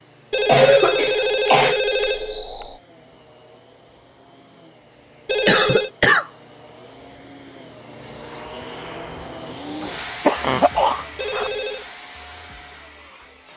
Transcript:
(no speech)